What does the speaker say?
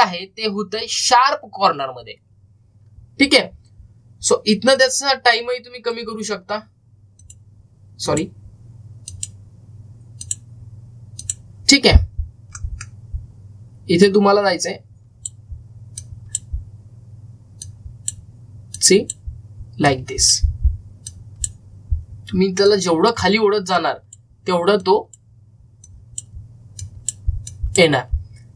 आहे ते होतंय शार्प कॉर्नर मध्ये. ठीक आहे. सो इथनं त्याचा टाइमही तुम्ही कमी करू शकता. सॉरी. ठीक आहे. इथे तुम्हाला जायचंय. सी लाईक दिस. तुम्ही त्याला जेवढं खाली ओढत जाणार तेवढं तो येणार.